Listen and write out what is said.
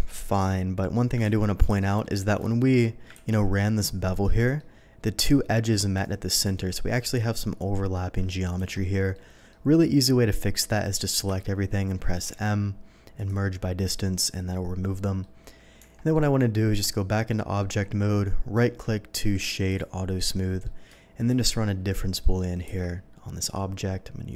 fine. But one thing I do want to point out is that when we, ran this bevel here, the two edges met at the center. So we actually have some overlapping geometry here. Really easy way to fix that is to select everything and press M and merge by distance, and that will remove them. And then what I want to do is just go back into object mode, right click to shade auto smooth, and then just run a difference boolean here on this object. I'm going to